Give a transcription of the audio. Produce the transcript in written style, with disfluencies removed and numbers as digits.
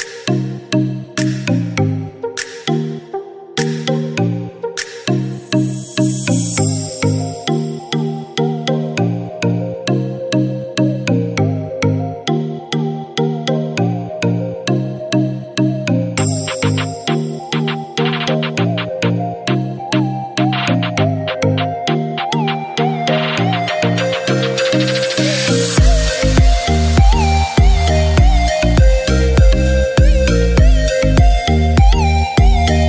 (no speech)